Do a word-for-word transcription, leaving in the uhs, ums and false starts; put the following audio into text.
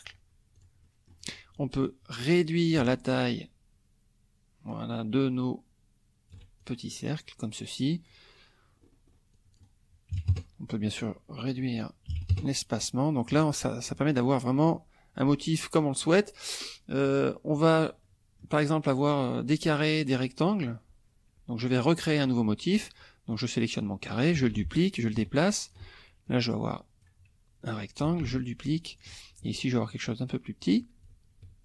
On peut réduire la taille, voilà, de nos petits cercles, comme ceci. On peut bien sûr réduire l'espacement. Donc là, ça, ça permet d'avoir vraiment un motif comme on le souhaite. Euh, on va, par exemple, avoir des carrés, des rectangles. Donc je vais recréer un nouveau motif. Donc je sélectionne mon carré, je le duplique, je le déplace. Là, je vais avoir un rectangle, je le duplique. Et ici, je vais avoir quelque chose d'un peu plus petit.